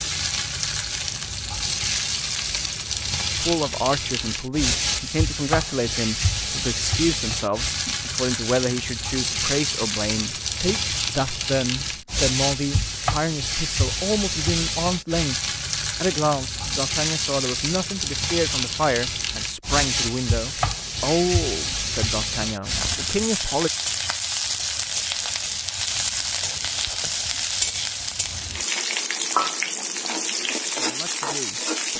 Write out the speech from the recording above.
Full of archers and police, who came to congratulate him but to excuse themselves, according to whether he should choose to praise or blame. Take that then, said Moldy, firing his pistol almost within an arm's length. At a glance, D'Artagnan saw there was nothing to be feared from the fire, and sprang to the window. Oh, said D'Artagnan, the king apologized. Much ado.